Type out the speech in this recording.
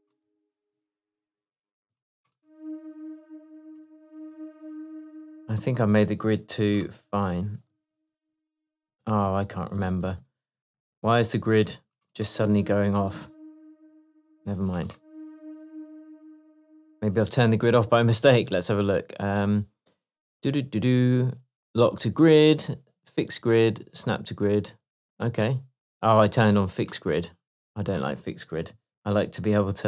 I think I made the grid too fine. Oh, I can't remember. Why is the grid just suddenly going off? Never mind. Maybe I've turned the grid off by mistake. Let's have a look. Lock to grid, fix grid, snap to grid. Okay. Oh, I turned on fixed grid. I don't like fixed grid. I like to be able to